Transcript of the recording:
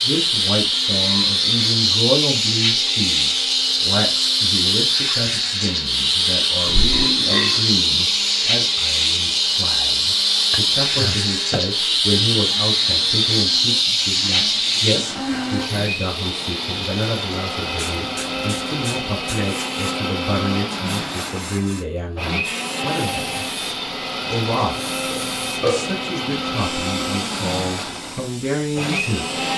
This white form of England's royal blue tea lacks the aristocratic veins that are really as green as Ireland's flag. The Chaplain himself, when he was outside taking a sleep nap, yes, he tried the conversation, but none of the last of the day, and still more perplexed as to the baronet's motive for bringing the young man. What a man! Oh wow! Such is the topic we call Hungarian tea.